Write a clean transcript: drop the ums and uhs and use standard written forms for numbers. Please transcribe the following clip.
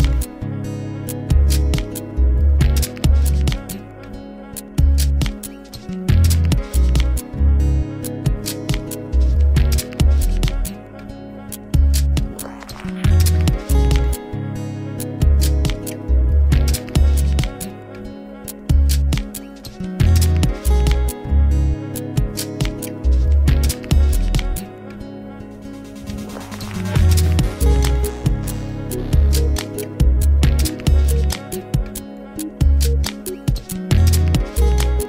(no speech)